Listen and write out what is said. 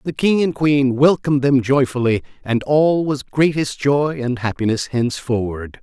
The king and queen welcomed them joyfully, and all was greatest joy and happiness henceforward.